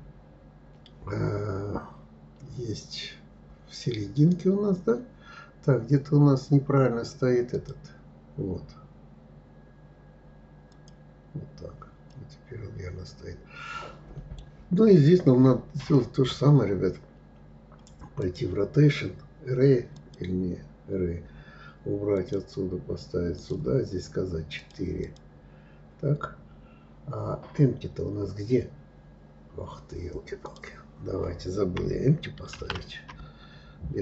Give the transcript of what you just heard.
есть в серединке у нас, да? Так, где-то у нас неправильно стоит этот. Вот. Вот так. Вот теперь он верно стоит. Ну и здесь нам надо сделать то же самое, ребят. Пойти в Rotation, Array или не Array. Убрать отсюда, поставить сюда. Здесь сказать 4. Так. А empty-то у нас где? Ах ты, елки-палки. Давайте, забыл я empty поставить.